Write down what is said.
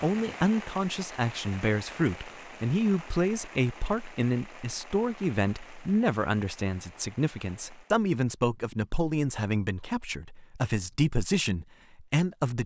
only unconscious action bears fruit, and he who plays a part in an historic event never understands its significance. Some even spoke of Napoleon's having been captured, of his deposition, and of the